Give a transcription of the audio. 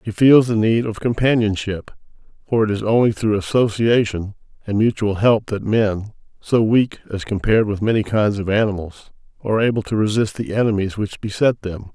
He feels the need of companionship, for it is only through association and mutual help that men, so weak as compared with many kinds of animals, are able to resist the enemies which beset them.